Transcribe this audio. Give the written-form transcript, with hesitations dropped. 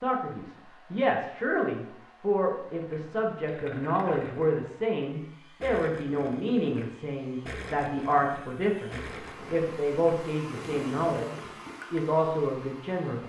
Socrates: Yes, surely, for if the subject of knowledge were the same, there would be no meaning in saying that the arts were different, if they both gave the same knowledge. He is also a good general.